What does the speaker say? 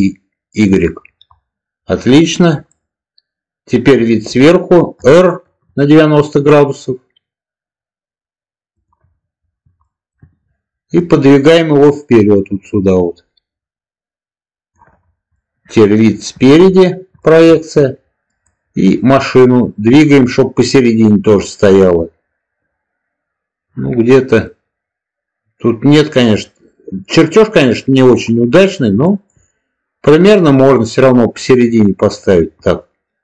Y. Отлично. Теперь вид сверху. R на 90 градусов. И подвигаем его вперед, вот сюда вот. Теперь вид спереди, проекция. И машину двигаем, чтобы посередине тоже стояла. Ну, где-то... Тут нет, конечно... Чертеж, конечно, не очень удачный, но примерно можно все равно посередине поставить. Так,